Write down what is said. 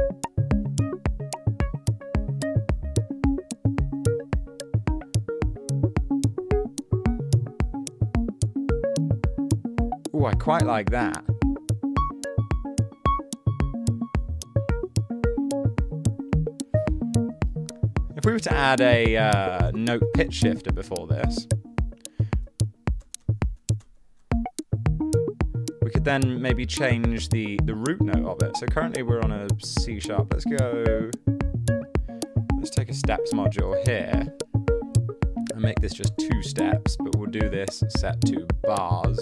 Ooh, I quite like that. If we were to add a note pitch shifter before this, we could then maybe change the root note of it. So currently we're on a C sharp. Let's take a steps module here and make this just 2 steps, but we'll do this set to bars.